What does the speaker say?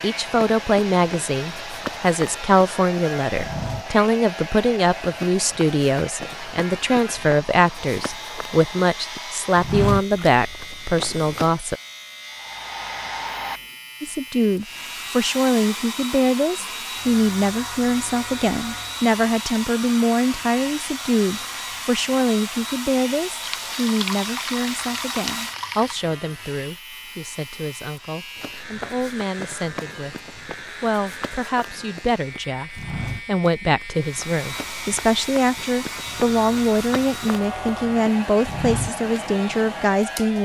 Each Photoplay magazine has its California letter, telling of the putting up of new studios and the transfer of actors, with much slap-you-on-the-back personal gossip. He subdued, for surely if he could bear this, he need never fear himself again. Never had temper been more entirely subdued, for surely if he could bear this, he need never fear himself again. "I'll show them through," he said to his uncle, and the old man assented with, "Well, perhaps you'd better, Jack," and went back to his room. Especially after the long loitering at Enoch, thinking that in both places there was danger of Guy's being